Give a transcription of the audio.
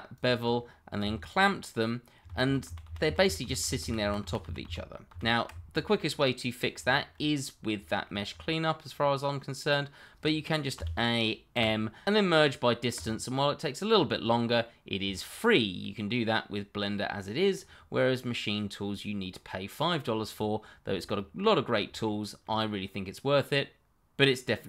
bevel and then clamped them, and they're basically just sitting there on top of each other. Now, the quickest way to fix that is with that mesh cleanup as far as I'm concerned, but you can just AM and then merge by distance, and while it takes a little bit longer, it is free. You can do that with Blender as it is, whereas Machine Tools you need to pay $5 for, though it's got a lot of great tools. I really think it's worth it, but it's definitely